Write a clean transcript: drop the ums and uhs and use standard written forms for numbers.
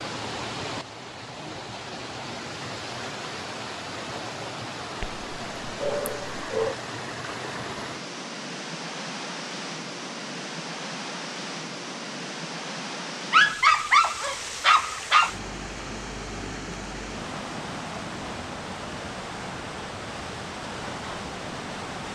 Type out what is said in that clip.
(no speech)